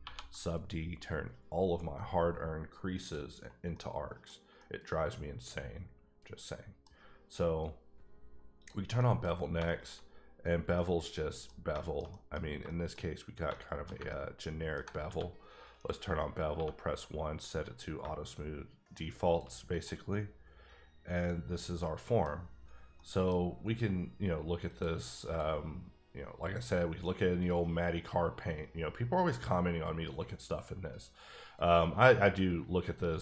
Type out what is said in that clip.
Sub D turned all of my hard-earned creases into arcs. It drives me insane, just saying. So we turn on bevel next, and bevel's just bevel. I mean, in this case, we got kind of a generic bevel. Let's turn on bevel, press 1, set it to auto smooth defaults, basically. And this is our form. So we can, look at this, like I said, we can look at it in the old Matty car paint. People are always commenting on me to look at stuff in this. I do look at this